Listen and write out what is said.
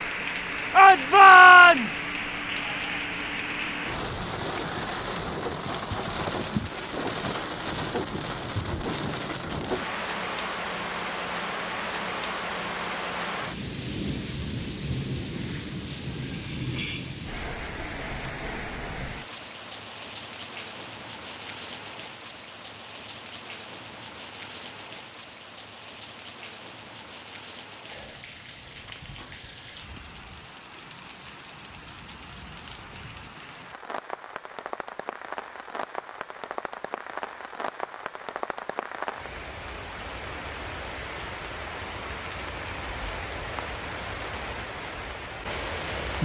Advance!